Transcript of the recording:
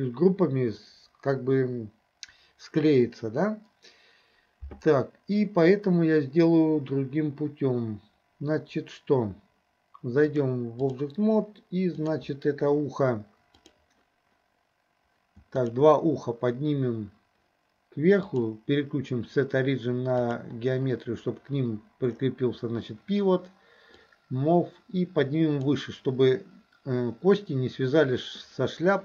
группами как бы склеится, да? Так, и поэтому я сделаю другим путем. Значит, что? Зайдем в Object Mode и, значит, это ухо. Так, два уха поднимем кверху, переключим Set Origin на геометрию, чтобы к ним прикрепился, значит, Pivot, Move, и поднимем выше, чтобы кости не связались со шляпой.